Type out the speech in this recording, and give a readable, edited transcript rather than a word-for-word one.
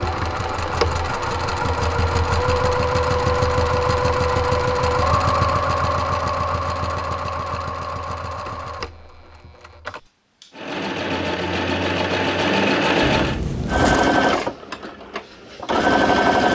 (no speech)